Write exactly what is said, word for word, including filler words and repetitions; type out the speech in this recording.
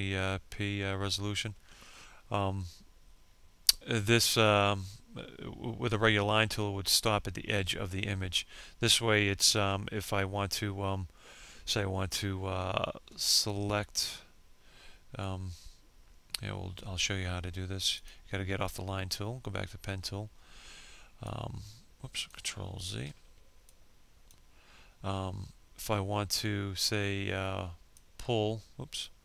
uh, p uh, resolution. Um, this um, with a regular line tool would stop at the edge of the image. This way, it's um, if I want to um, say I want to uh, select. Um, yeah, we'll, I'll show you how to do this. You got to get off the line tool, go back to pen tool. Um, whoops, Control Z. Um, if I want to say uh, pull, whoops.